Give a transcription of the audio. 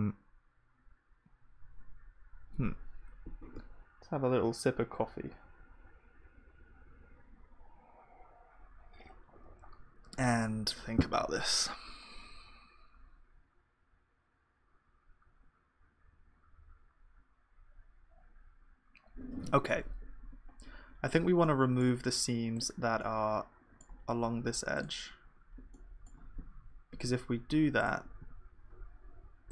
Let's have a little sip of coffee. And think about this. Okay. I think we want to remove the seams that are along this edge. Because if we do that,